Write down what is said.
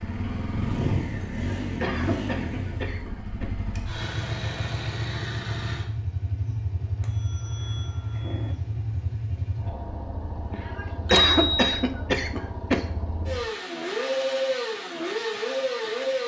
(no speech)